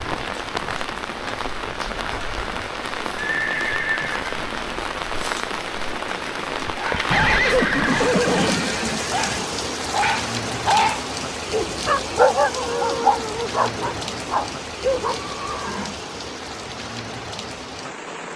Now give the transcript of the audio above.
(no speech)